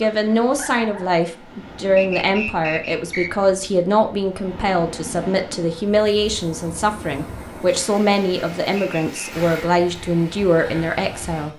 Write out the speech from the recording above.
Given no sign of life during the Empire, it was because he had not been compelled to submit to the humiliations and suffering which so many of the immigrants were obliged to endure in their exile.